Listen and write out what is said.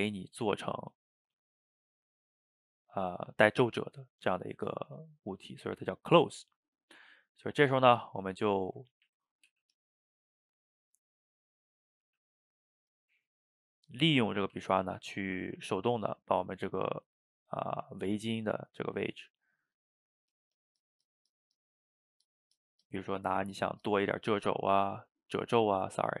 给你做成带皱褶的这样的一个物体，所以它叫 close。所以这时候呢，我们就利用这个笔刷呢，去手动的把我们这个围巾的这个位置，比如说拿你想多一点褶皱啊，